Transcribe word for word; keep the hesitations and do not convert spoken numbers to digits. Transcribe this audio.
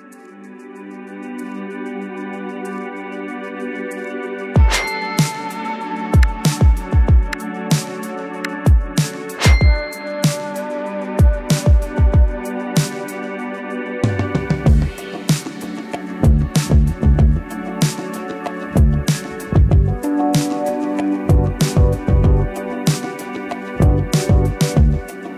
(no speech)